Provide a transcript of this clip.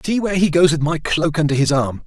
See where he goes with my cloak under his arm.